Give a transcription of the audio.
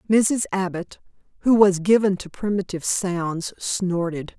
Mrs. Abbott, who was given to primitive sounds, snorted.